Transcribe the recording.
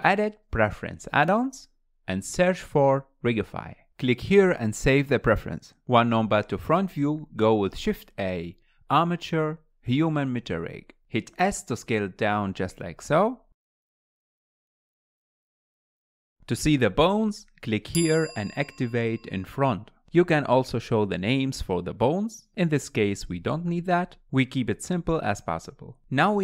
Edit Preference Add-ons and search for Rigify. Click here and save the preference. One number to front view, go with Shift-A, Armature, Human Meter Rig. Hit S to scale it down just like so. To see the bones, click here and activate in front. You can also show the names for the bones. In this case, we don't need that. We keep it simple as possible. Now we